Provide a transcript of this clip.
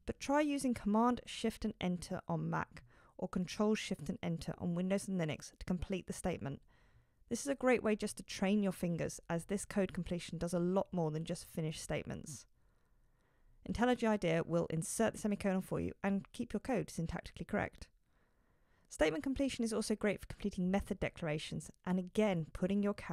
but try using Command, Shift and Enter on Mac or Control, Shift and Enter on Windows and Linux to complete the statement. This is a great way just to train your fingers, as this code completion does a lot more than just finish statements. IntelliJ IDEA will insert the semicolon for you and keep your code syntactically correct. Statement completion is also great for completing method declarations and again putting your